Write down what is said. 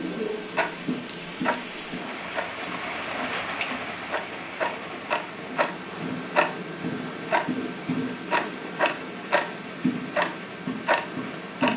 (no speech)